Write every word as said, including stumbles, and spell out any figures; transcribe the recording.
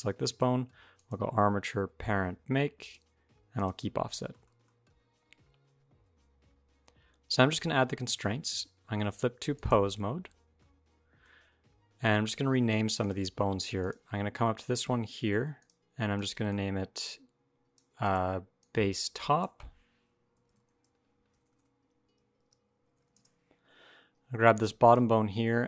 select this bone. I'll go armature parent make, and I'll keep offset. So I'm just going to add the constraints. I'm going to flip to pose mode. And I'm just going to rename some of these bones here. I'm going to come up to this one here, and I'm just going to name it uh, base top. I'll grab this bottom bone here,